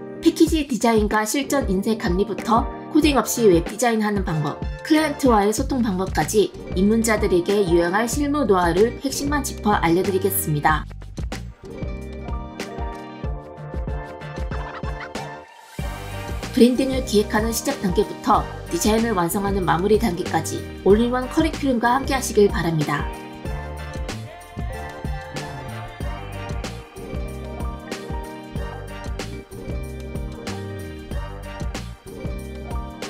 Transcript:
패키지 디자인과 실전 인쇄 감리부터 코딩 없이 웹 디자인하는 방법, 클라이언트와의 소통 방법까지 입문자들에게 유용할 실무 노하우를 핵심만 짚어 알려드리겠습니다. 브랜딩을 기획하는 시작 단계부터 디자인을 완성하는 마무리 단계까지 올인원 커리큘럼과 함께 하시길 바랍니다.